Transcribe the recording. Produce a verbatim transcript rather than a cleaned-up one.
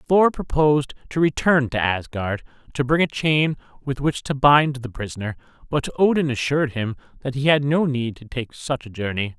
Thor proposed to return to Asgard to bring a chain with which to bind the prisoner, but Odin assured him that he had no need to take such a journey.